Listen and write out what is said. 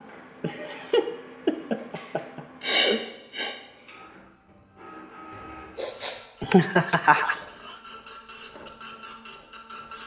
(no speech)